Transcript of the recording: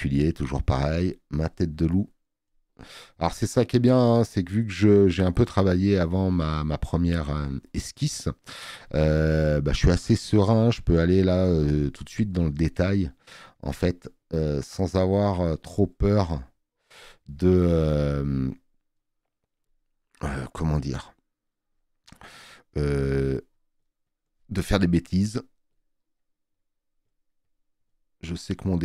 particulier, toujours pareil, ma tête de loup. Alors c'est ça qui est bien, hein, c'est que vu que j'ai un peu travaillé avant ma première esquisse, je suis assez serein, je peux aller là tout de suite dans le détail, en fait, sans avoir trop peur de... comment dire, de faire des bêtises. Je sais que mon